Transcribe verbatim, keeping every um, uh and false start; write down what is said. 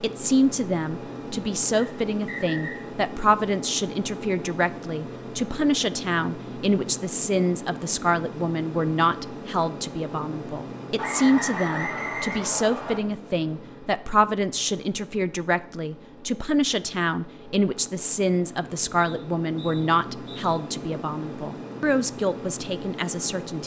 It seemed to them to be so fitting a thing that Providence should interfere directly to punish a town in which the sins of the Scarlet Woman were not held to be abominable. It seemed to them to be so fitting a thing that Providence should interfere directly to punish a town in which the sins of the Scarlet Woman were not held to be abominable. Hero's guilt was taken as a certainty.